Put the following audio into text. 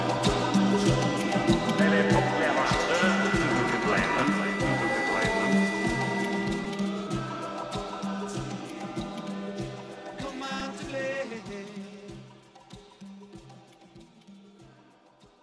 (no speech)